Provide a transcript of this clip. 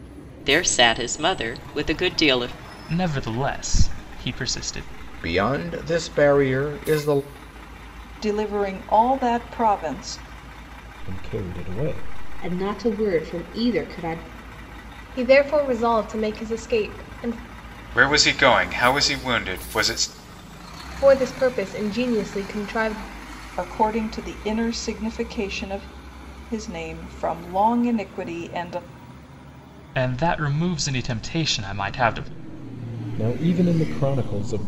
There sat his mother, with a good deal of... Nevertheless, he persisted. Beyond this barrier is the... delivering all that province. And carried it away. And not a word from either could I... He therefore resolved to make his escape, and... Where was he going? How was he wounded? Was it... For this purpose ingeniously contrived... according to the inner signification of his name, from long iniquity and that removes any temptation I might have to... Now even in the chronicles of